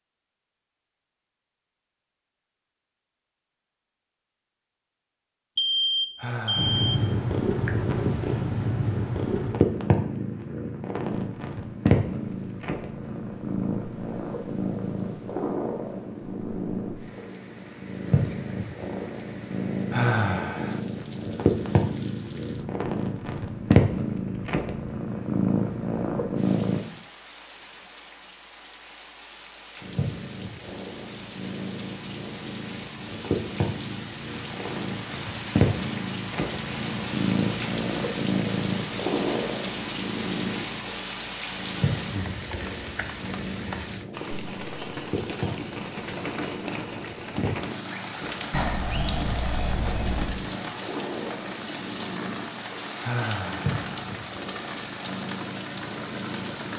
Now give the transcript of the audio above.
(no speech)